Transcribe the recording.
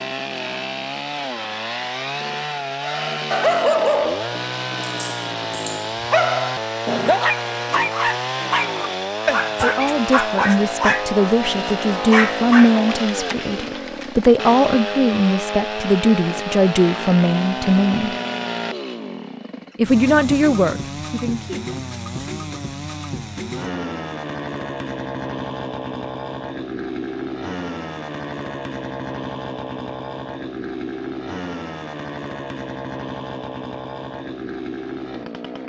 They all differ in respect to the worship which is due from man to his Creator, but they all agree in respect to the duties which are due from man to man. If we do not do your work, you can keep.